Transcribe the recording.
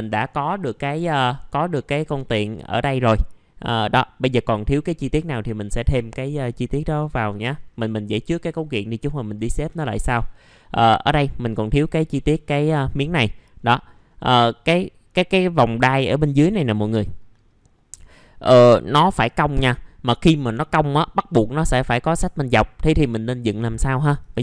đã có được cái con tiền ở đây rồi. Đó, bây giờ còn thiếu cái chi tiết nào thì mình sẽ thêm cái chi tiết đó vào nhé. Mình vẽ trước cái cấu kiện đi, chúng mà mình đi xếp nó lại sau. Ở đây mình còn thiếu cái chi tiết cái miếng này. Đó, cái vòng đai ở bên dưới này nè mọi người. Nó phải cong nha. Mà khi mà nó cong á, bắt buộc nó sẽ phải có segment dọc. Thế thì mình nên dựng làm sao ha?